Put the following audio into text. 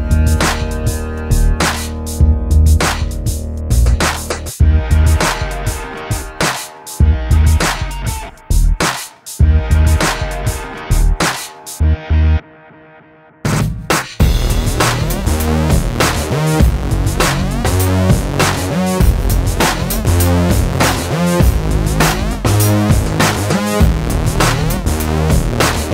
(no speech)